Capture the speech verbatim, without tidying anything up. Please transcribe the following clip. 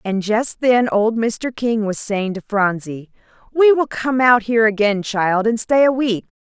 And just then old Mister King was saying to Phronsie, "We will come out here again, child, and stay a week.